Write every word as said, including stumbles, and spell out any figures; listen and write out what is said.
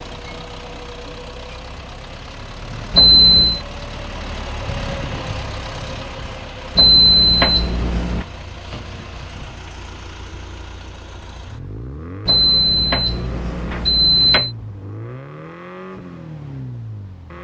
(no speech)